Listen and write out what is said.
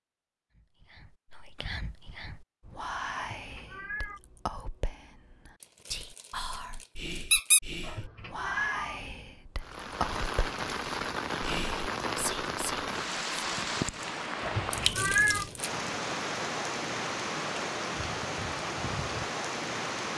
No, we can't. Wide open. T-R-E-E. Wide open. C-C.